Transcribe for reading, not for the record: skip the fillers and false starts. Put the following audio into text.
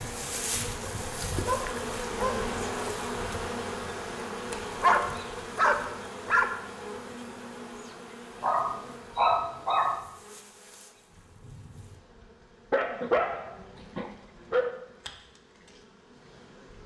(no speech)